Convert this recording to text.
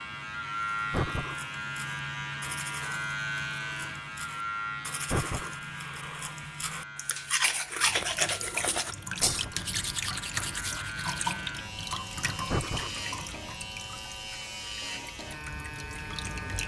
(no speech)